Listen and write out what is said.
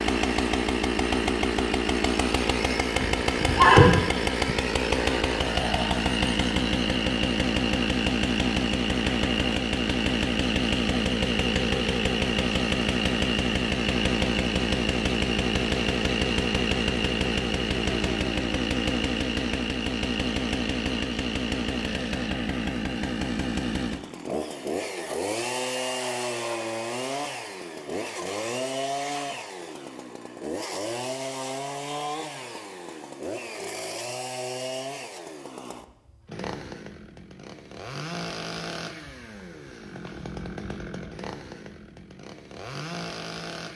(no speech)